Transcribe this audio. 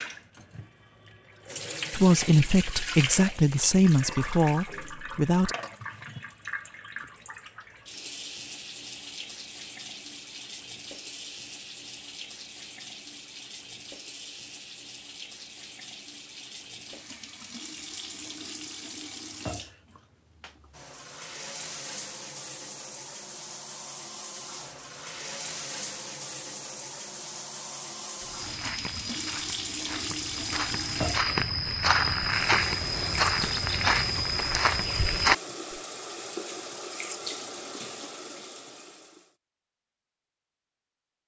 It was in effect exactly the same as before, without